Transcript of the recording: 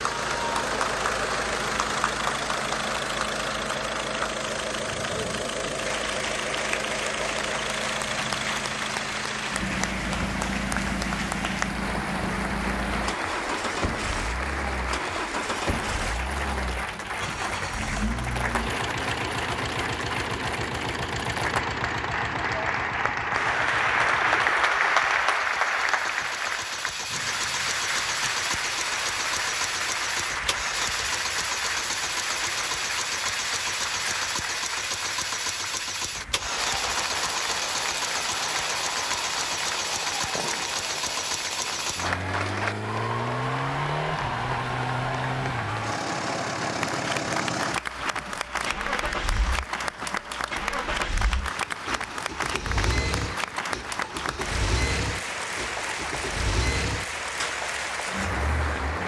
(no speech)